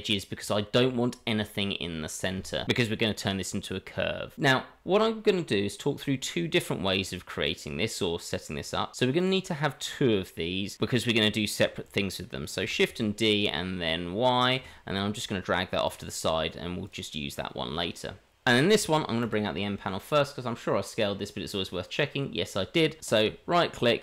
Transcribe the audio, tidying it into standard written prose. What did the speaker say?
edges because I don't want anything in the center, because we're going to turn this into a curve. Now, what I'm going to do is talk through two different ways of creating this or setting this up. So we're going to need to have two of these because we're going to do separate things with them. So Shift and D and then Y, and then I'm just going to drag that off to the side and we'll just use that one later. And in this one, I'm going to bring out the M panel first because I'm sure I scaled this, but it's always worth checking. Yes, I did. So right click,